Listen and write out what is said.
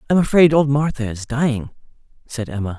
"I'm afraid old Martha is dying," said Emma.